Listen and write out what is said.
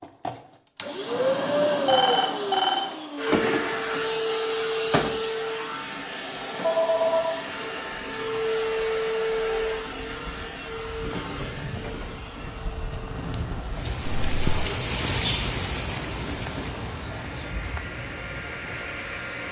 (no speech)